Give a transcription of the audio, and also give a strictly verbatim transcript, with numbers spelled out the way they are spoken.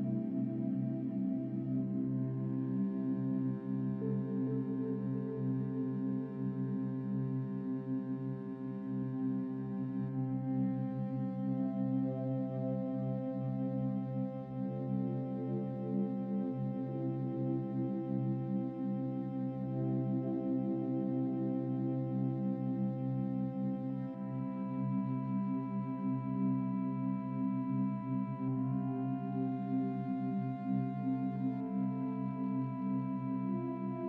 (no speech)